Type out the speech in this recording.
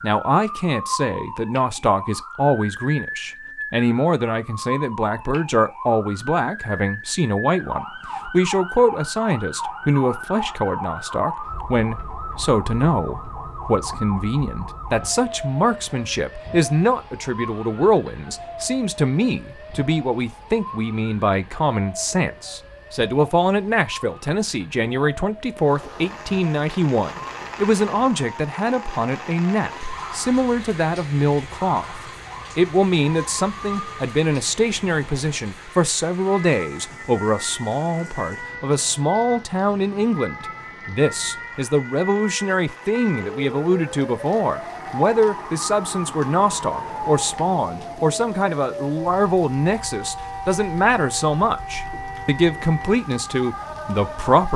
Now, I can't say that nostoc is always greenish, any more than I can say that blackbirds are always black, having seen a white one. We shall quote a scientist who knew a flesh-colored nostoc when, so to know, what's convenient. That such marksmanship is not attributable to whirlwinds seems to me to be what we think we mean by common sense. Said to have fallen at Nashville, Tennessee, January 24th, 1891. It was an object that had upon it a net, similar to that of milled cloth. It will mean that something had been in a stationary position for several days over a small part of a small town in England. This is the revolutionary thing that we have alluded to before. Whether the substance were nostoc, or spawn, or some kind of a larval nexus doesn't matter so much. To give completeness to the proper